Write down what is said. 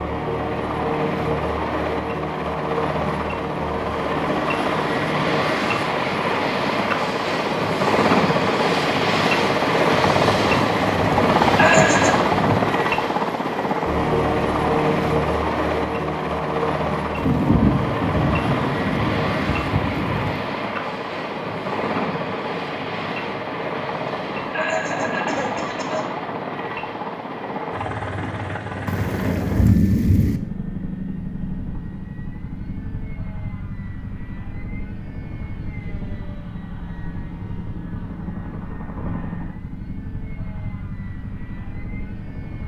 (no speech)